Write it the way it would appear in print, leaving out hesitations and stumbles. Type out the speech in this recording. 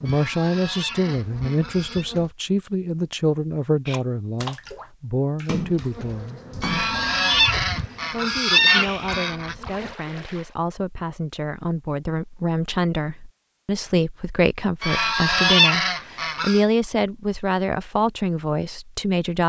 The Marchioness is still living, and interests herself chiefly in the children of her daughter-in-law, born or to be born. Well, indeed, it was no other than our stout friend, who was also a passenger on board the Ramchunder, asleep with great comfort after dinner. Amelia said with rather a faltering voice to Major